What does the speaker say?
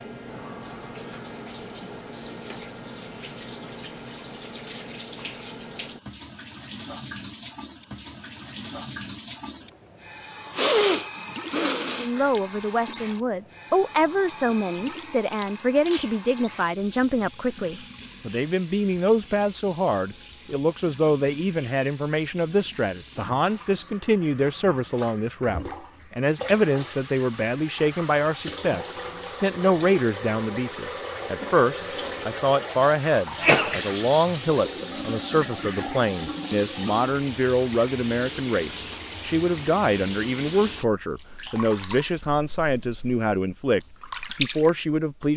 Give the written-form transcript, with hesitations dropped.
Low over the western woods. Oh, ever so many, said Anne, forgetting to be dignified and jumping up quickly. But they've been beaming those paths so hard, it looks as though they even had information of this stratus. The Hans discontinued their service along this route, and as evidence that they were badly shaken by our success, sent no raiders down the beaches. At first, I saw it far ahead, like a long hillock on the surface of the plain. This modern, virile, rugged American race, she would have died under even worse torture than those vicious Han scientists knew how to inflict, before she would have pleaded